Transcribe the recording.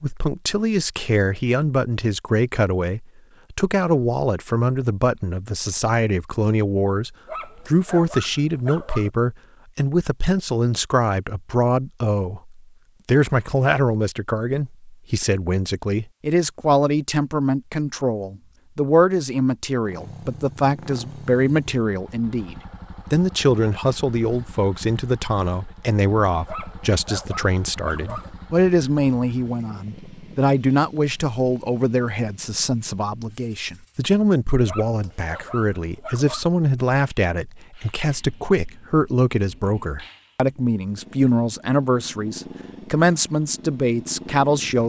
With punctilious care he unbuttoned his gray cutaway, took out a wallet from under the button of the Society of Colonial Wars, drew forth a sheet of notepaper, and with a pencil inscribed a broad O. "There's my collateral, Mr. Cargan," he said whimsically. "It is quality temperament control. The word is immaterial, but the fact is very material indeed." Then the children hustled the old folks into the tonneau, and they were off, just as the train started. "But it is mainly," he went on, "that I do not wish to hold over their heads a sense of obligation." The gentleman put his wallet back hurriedly, as if someone had laughed at it, and cast a quick, hurt look at his broker. Meetings, funerals, anniversaries, commencements, debates, cattle shows,